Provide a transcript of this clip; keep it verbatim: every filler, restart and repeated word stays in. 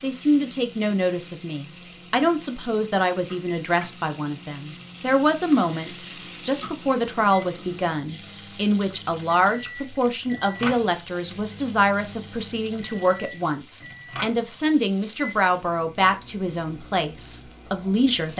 They seemed to take no notice of me. I don't suppose that I was even addressed by one of them. There was a moment, just before the trial was begun, in which a large proportion of the electors was desirous of proceeding to work at once, and of sending Mister Browborough back to his own place of leisure.